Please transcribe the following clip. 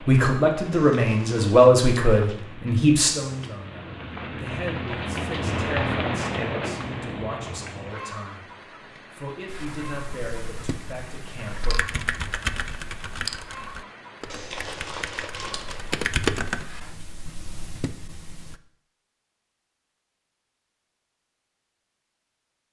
We collected the remains as well as we could and heaped stones on them. The head with its fixed terrified stare seemed to watch us all the time. For if we did not bury it, but took back to camp for...